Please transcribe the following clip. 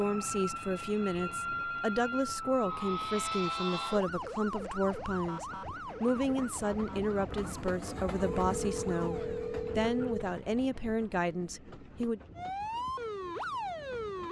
The storm ceased for a few minutes. A Douglas squirrel came frisking from the foot of a clump of dwarf pines, moving in sudden, interrupted spurts over the bossy snow. Then, without any apparent guidance, he would